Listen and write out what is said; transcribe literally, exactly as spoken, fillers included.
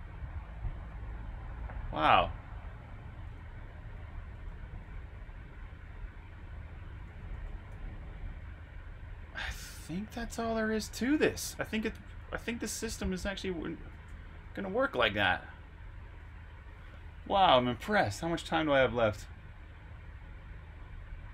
Wow. I think that's all there is to this. I think it. I think the system is actually gonna work like that. Wow, I'm impressed. How much time do I have left?